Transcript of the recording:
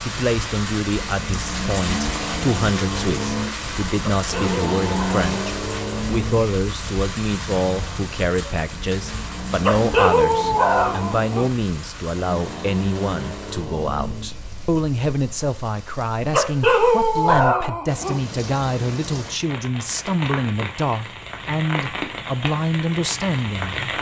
He placed on duty at this point 200 Swiss, who did not speak a word of French, with orders to admit all who carried packages, but no others, and by no means to allow anyone to go out. Ruling heaven itself, I cried, asking what lamp had destiny to guide her little children stumbling in the dark, and a blind understanding.